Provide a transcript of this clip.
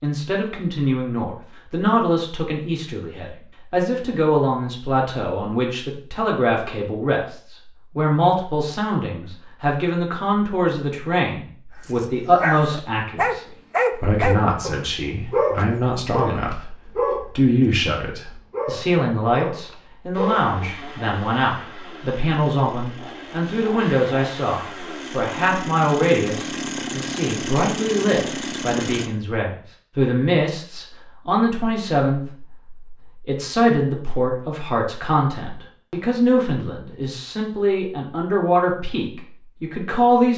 Instead of continuing north, the Nautilus took an easterly heading, as if to go along this plateau on which the telegraph cable rests, where multiple soundings have given the contours of the terrain with the utmost accuracy. "But I cannot," said she. "I am not strong enough. Do you shut it." The ceiling lights in the lounge then went out, the panels opened, and through the windows I saw, for a half-mile radius, the sea brightly lit by the beacon's rays. Through the mists, on the 27th, it sighted the port of Heart's Content. Because Newfoundland is simply an underwater peak, you could call these